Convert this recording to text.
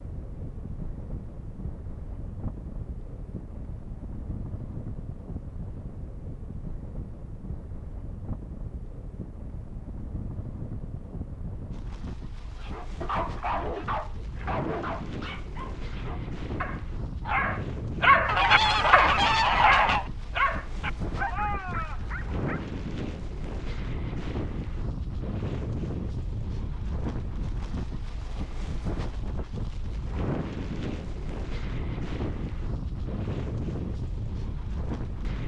(no speech)